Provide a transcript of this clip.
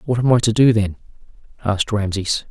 "What am I to do then?" asked Rameses.